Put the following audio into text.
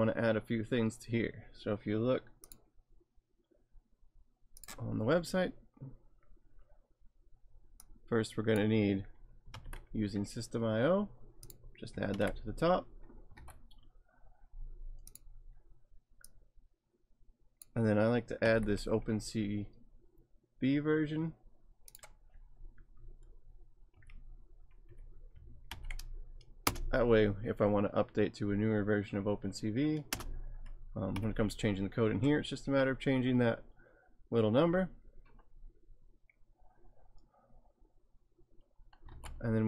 I want to add a few things to here. So if you look on the website, first we're going to need using System.io. Just add that to the top. And then I like to add this OpenCV version. That way, if I want to update to a newer version of OpenCV, when it comes to changing the code in here, it's just a matter of changing that little number. And then